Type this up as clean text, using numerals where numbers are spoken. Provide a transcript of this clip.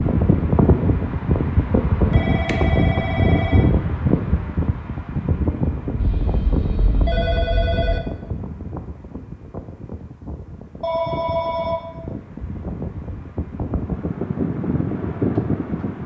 (no speech)